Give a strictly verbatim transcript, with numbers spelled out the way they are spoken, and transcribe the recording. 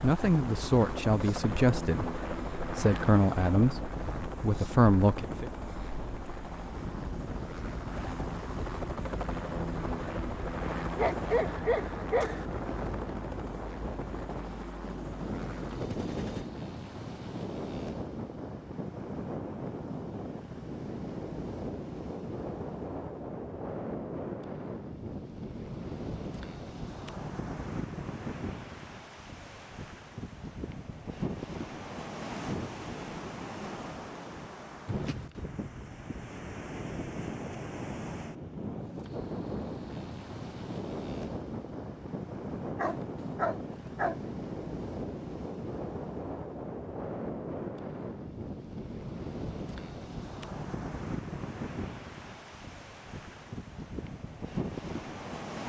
"Nothing of the sort shall be suggested," said Colonel Adams, with a firm look at Fagin.